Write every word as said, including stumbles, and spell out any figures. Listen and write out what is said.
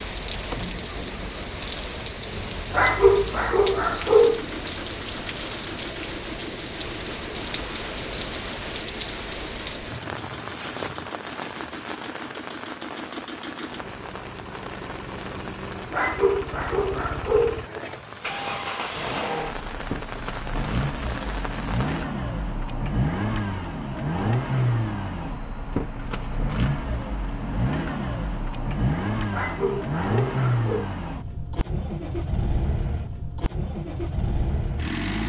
(no speech)